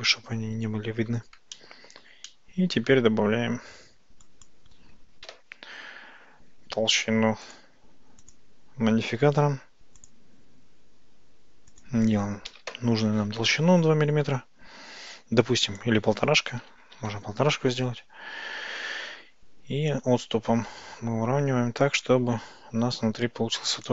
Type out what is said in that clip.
чтобы они не были видны. И теперь добавляем толщину модификатором. Делаем нужную нам толщину 2 мм. Допустим, или 1,5. Можно 1,5 сделать. И отступом мы уравниваем так, чтобы у нас внутри получился